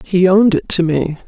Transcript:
He owned it to me.